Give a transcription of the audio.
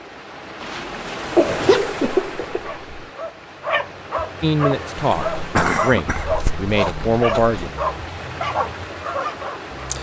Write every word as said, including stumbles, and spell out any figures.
Fifteen minutes talk. Drink. We made a formal bargain.